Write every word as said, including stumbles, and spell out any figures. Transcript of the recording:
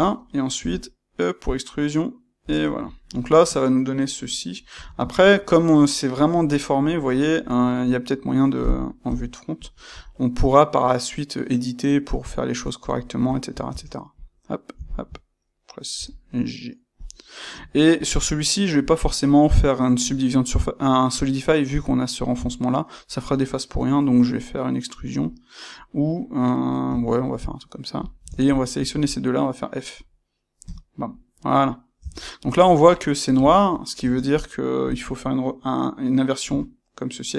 un, et ensuite E pour extrusion, et voilà. Donc là, ça va nous donner ceci. Après, comme c'est vraiment déformé, vous voyez, il hein, y a peut-être moyen de, en vue de front, on pourra par la suite éditer pour faire les choses correctement, et cetera, et cetera. Hop, hop, presse J. Et sur celui-ci, je vais pas forcément faire une subdivision de surface, un solidify, vu qu'on a ce renfoncement-là, ça fera des faces pour rien, donc je vais faire une extrusion, ou, euh, ouais, on va faire un truc comme ça, et on va sélectionner ces deux-là, on va faire F. Bon, voilà. Donc là, on voit que c'est noir, ce qui veut dire qu'il faut faire une, un, une inversion comme ceci.